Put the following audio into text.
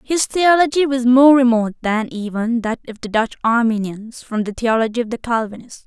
His theology was more remote than even that of the Dutch Arminians from the theology of the Calvinists.